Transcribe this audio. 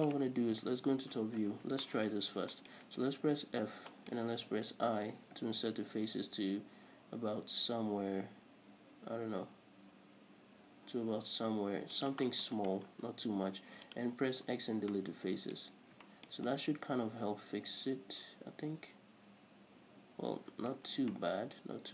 What I'm going to do is, let's go into top view. Let's try this first. So let's press F and then let's press I to insert the faces to about somewhere, I don't know, to about somewhere, something small, not too much, and press X and delete the faces. So that should kind of help fix it, I think. Well, not too bad, not too